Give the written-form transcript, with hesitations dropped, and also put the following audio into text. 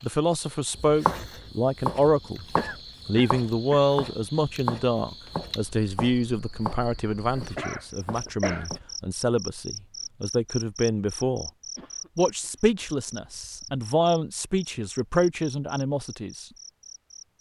The philosopher spoke like an oracle, leaving the world as much in the dark as to his views of the comparative advantages of matrimony and celibacy as they could have been before. Watch speechlessness and violent speeches, reproaches and animosities.